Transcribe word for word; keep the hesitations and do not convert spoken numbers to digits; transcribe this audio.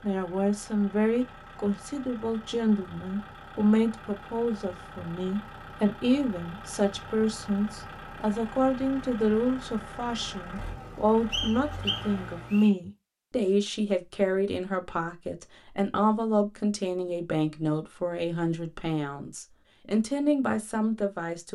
There were some very considerable gentlemen who made proposals for me, and even such persons as, according to the rules of fashion, ought not to think of me. Days she had carried in her pocket an envelope containing a banknote for a hundred pounds, intending by some device to